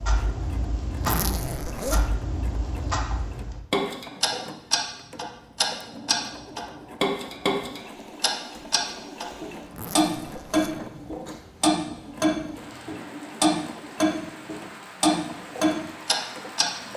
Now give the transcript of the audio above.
(no speech)